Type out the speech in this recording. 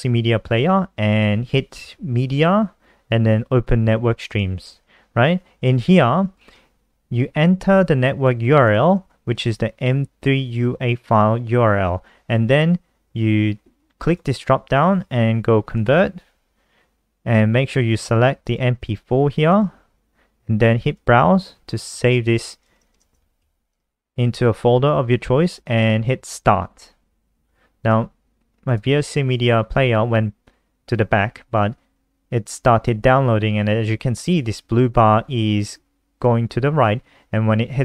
media player and hit media and then open network streams, right? In here, you enter the network URL, which is the M3UA file URL, and then you click this drop down and go convert, and make sure you select the MP4 here, and then hit browse to save this into a folder of your choice and hit start. Now my VLC media player went to the back, but it started downloading, and as you can see, this blue bar is going to the right, and when it hits